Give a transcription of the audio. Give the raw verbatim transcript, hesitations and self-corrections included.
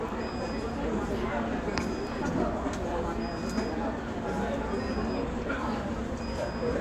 (no speech)